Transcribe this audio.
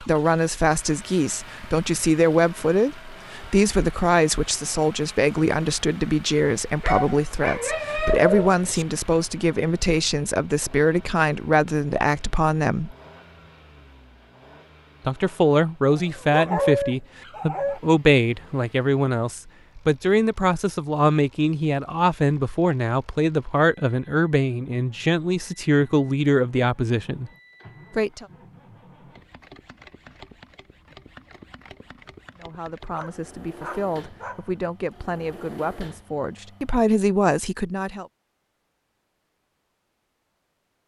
They'll run as fast as geese. Don't you see they're web-footed? These were the cries which the soldiers vaguely understood to be jeers and probably threats, but everyone seemed disposed to give imitations of this spirited kind rather than to act upon them. Dr. Fuller, rosy, fat, and 50, obeyed like everyone else, but during the process of lawmaking he had often, before now, played the part of an urbane and gently satirical leader of the opposition. Great. Know how the promise is to be fulfilled if we don't get plenty of good weapons forged. Occupied as he was, he could not help